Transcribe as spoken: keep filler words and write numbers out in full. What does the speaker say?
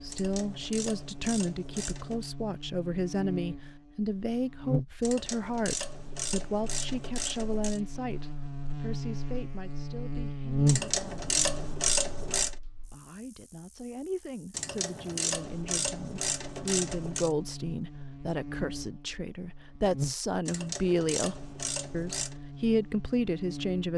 Still, she was determined to keep a close watch over his enemy, and a vague hope filled her heart that whilst she kept Chauvelin in sight, Percy's fate might still be hanging around. "I did not say anything," said the Jew in an injured tone. "Reuben Goldstein, that accursed traitor, that son of Belial." He had completed his change of